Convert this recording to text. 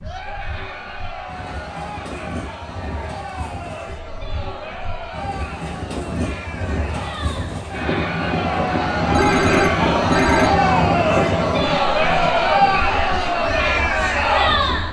(no speech)